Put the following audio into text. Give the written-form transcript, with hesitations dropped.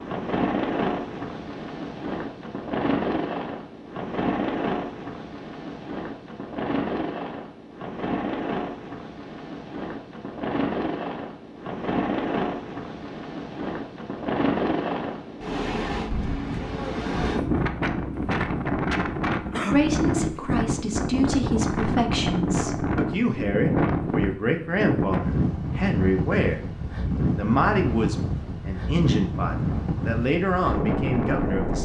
Greatness of Christ is due to his perfections. But you, Harry, were your great-grandfather, Henry Ware, the mighty woodsman and engine fighter that later on became governor of the